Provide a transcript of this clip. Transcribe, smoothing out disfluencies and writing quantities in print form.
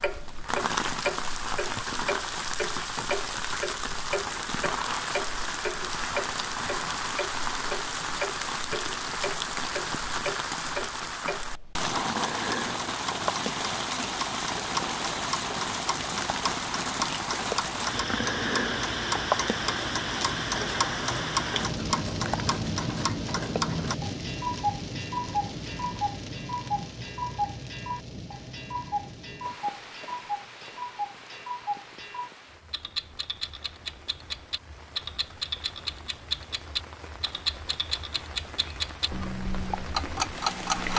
(no speech)